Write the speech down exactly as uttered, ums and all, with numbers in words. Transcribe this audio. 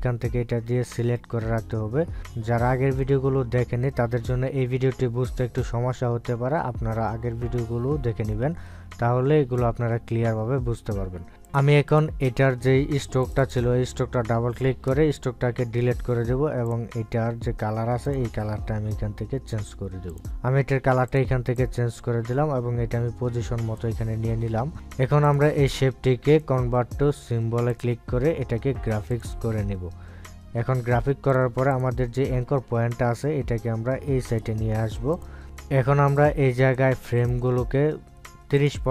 এখান থেকে এটা দিয়ে সিলেক্ট করে রাখতে হবে। যারা আগের ভিডিওগুলো দেখেনি তাদের জন্য এই ভিডিওটি বুঝতে একটু সমস্যা হতে পারে, আপনারা আগের ভিডিওগুলো দেখে নেবেন, তাহলে এগুলো আপনারা ক্লিয়ারভাবে বুঝতে পারবেন। আমি এখন এটার যে স্টকটা ছিল এই স্টকটা ডাবল ক্লিক করে স্টকটাকে ডিলিট করে দেব এবং এটার যে কালার আছে এই কালারটা আমি এখান থেকে চেঞ্জ করে দেব। আমি এটার কালারটা এখান থেকে চেঞ্জ করে দিলাম এবং এটা আমি পজিশন মতো এখানে নিয়ে নিলাম। এখন আমরা এই শেপটিকে কনভার্ট টু সিম্বলে ক্লিক করে এটাকে গ্রাফিক্স করে নিব। এখন গ্রাফিক করার পরে আমাদের যে অ্যাঙ্কর পয়েন্টটা আছে এটাকে আমরা এই সাইডে নিয়ে আসব। এখন আমরা এই জায়গায় ফ্রেমগুলোকে তিরিশ